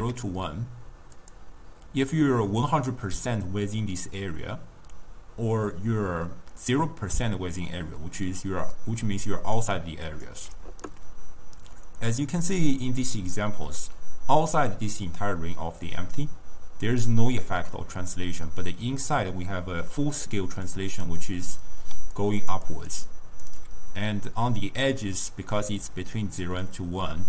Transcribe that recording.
0 to 1. If you're 100% within this area, or you're 0% within area, which means you're outside the areas. As you can see in these examples, outside this entire ring of the empty, there is no effect of translation, but inside we have a full scale translation which is going upwards. And on the edges, because it's between 0 and 1,